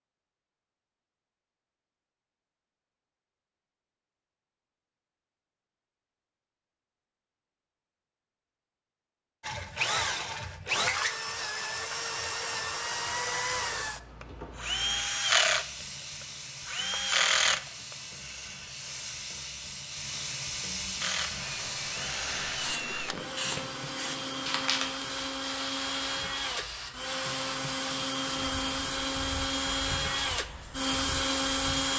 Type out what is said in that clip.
(no speech)